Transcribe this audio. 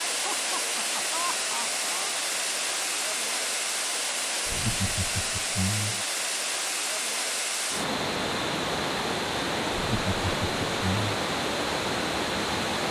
(no speech)